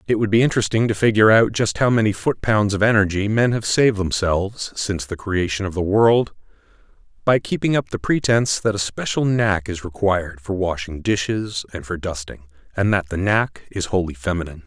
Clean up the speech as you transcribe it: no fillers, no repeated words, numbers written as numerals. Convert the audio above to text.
It would be interesting to figure out just how many foot-pounds of energy men have saved themselves since the creation of the world by keeping up the pretense that a special knack is required for washing dishes and for dusting, and that the knack is wholly feminine.